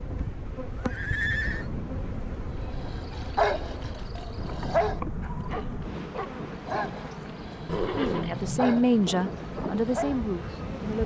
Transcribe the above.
We have the same manger, under the same roof, in a